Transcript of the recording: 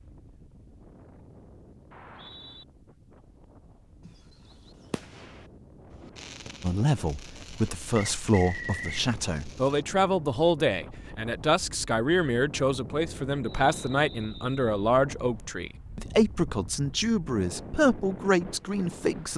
On level with the first floor of the chateau. Well, they traveled the whole day, and at dusk, Skrymir chose a place for them to pass the night in under a large oak tree. With apricots and tuberose, purple grapes, green figs,